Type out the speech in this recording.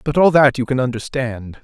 But all that you can understand.